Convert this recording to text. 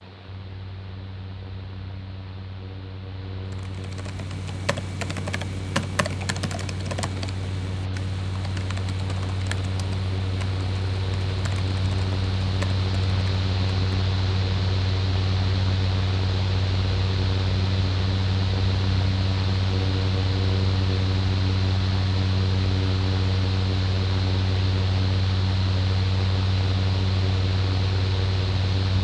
(no speech)